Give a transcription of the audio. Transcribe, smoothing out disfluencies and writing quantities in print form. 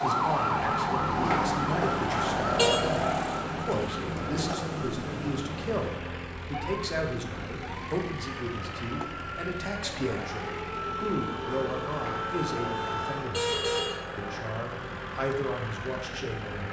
His body accidentally hits the knife, which is stuck in the wall. Of course, this is the prisoner he is to kill. He takes out his knife, opens it with his teeth, and attacks Pietro, who, though unarmed, is able to defend himself. The charm, either on his watch chain or